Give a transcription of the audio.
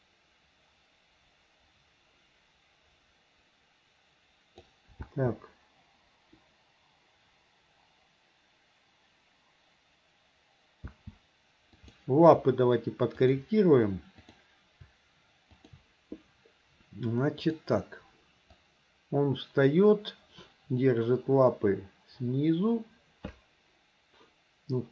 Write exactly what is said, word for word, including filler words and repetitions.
Так. Лапы давайте подкорректируем. Значит так. Он встает, держит лапы снизу. Ну,